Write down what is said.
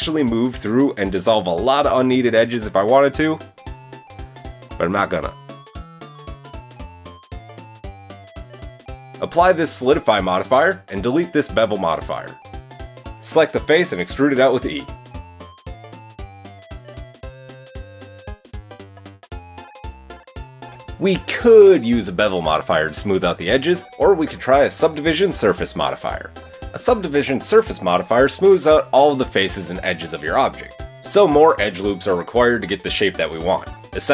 actually move through and dissolve a lot of unneeded edges if I wanted to, but I'm not gonna. Apply this Solidify modifier and delete this Bevel modifier. Select the face and extrude it out with E. We could use a Bevel modifier to smooth out the edges, or we could try a Subdivision Surface modifier. A Subdivision Surface modifier smooths out all of the faces and edges of your object, so more edge loops are required to get the shape that we want.